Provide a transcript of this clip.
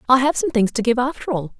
I have some things to give after all.